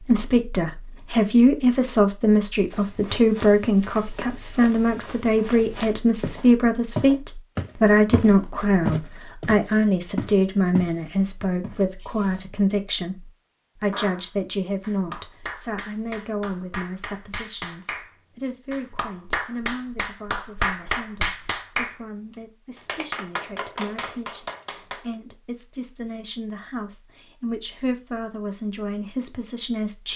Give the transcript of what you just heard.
Inspector, have you ever solved the mystery of the 2 broken coffee cups found amongst the debris at Mrs. Fairbrother's feet? But I did not quail. I only subdued my manner and spoke with quieter conviction. I judge that you have not, so I may go on with my suppositions. It is very quaint, and among the devices on the handle is one that especially attracted my attention, and its destination the house in which her father was enjoying his position as